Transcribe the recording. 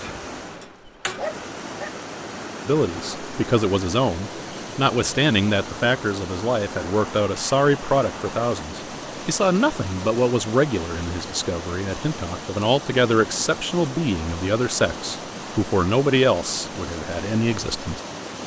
abilities, because it was his own, notwithstanding that the factors of his life had worked out a sorry product for thousands. He saw nothing but what was regular in his discovery at Hintock of an altogether exceptional being of the other sex, who for nobody else would have had any existence.